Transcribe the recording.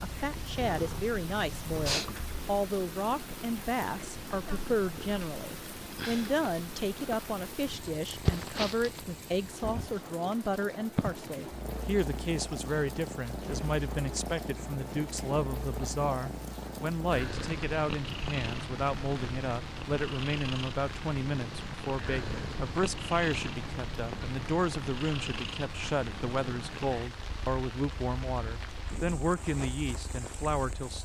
A fat shad is very nice boiled, although rock and bass are preferred generally. When done, take it up on a fish dish and cover it with egg sauce or drawn butter and parsley. Here the case was very different, as might have been expected from the Duke's love of the bizarre. When light, take it out into pans without molding it up. Let it remain in them about 20 minutes before baking. A brisk fire should be kept up, and the doors of the room should be kept shut if the weather is cold, or with lukewarm water. Then work in the yeast and flour till